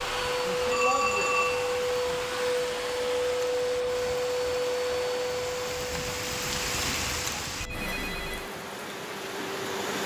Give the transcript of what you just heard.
(no speech)